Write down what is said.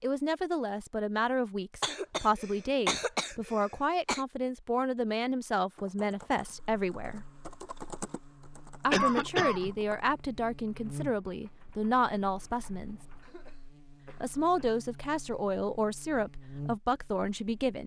It was nevertheless but a matter of weeks, possibly days, before a quiet confidence born of the man himself was manifest everywhere. After maturity, they are apt to darken considerably, though not in all specimens. A small dose of castor oil or syrup of buckthorn should be given,